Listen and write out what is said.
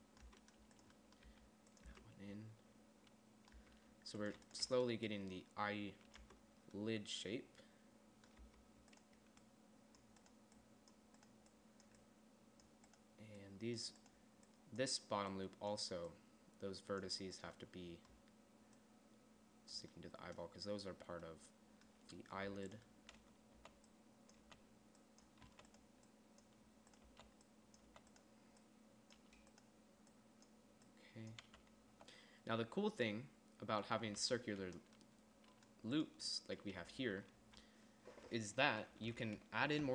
That one in. So we're slowly getting the eyelid shape. And this bottom loop also, those vertices have to be sticking to the eyeball because those are part of the eyelid. Okay. Now the cool thing about having circular loops like we have here is that you can add in more